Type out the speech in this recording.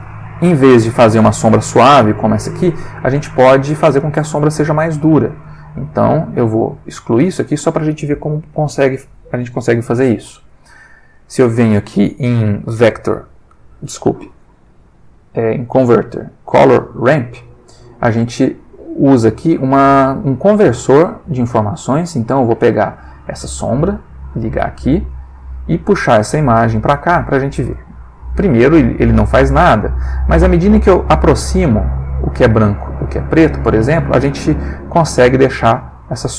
Em vez de fazer uma sombra suave, como essa aqui, a gente pode fazer com que a sombra seja mais dura. Então, eu vou excluir isso aqui só para a gente ver como a gente consegue fazer isso. Se eu venho aqui em em Converter, Color Ramp, a gente usa aqui um conversor de informações. Então, eu vou pegar essa sombra, ligar aqui e puxar essa imagem para cá para a gente ver. Primeiro, ele não faz nada, mas à medida que eu aproximo o que é branco, o que é preto, por exemplo, a gente consegue deixar essa